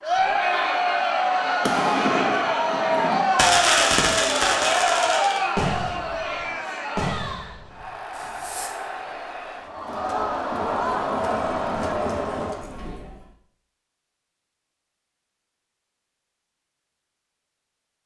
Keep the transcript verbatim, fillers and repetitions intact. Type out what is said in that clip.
(no speech)